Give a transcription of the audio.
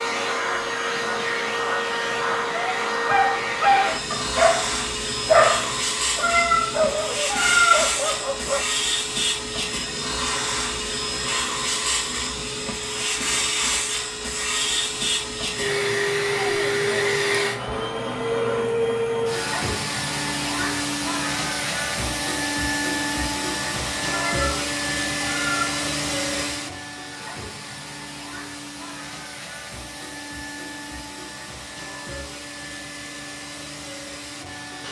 (no speech)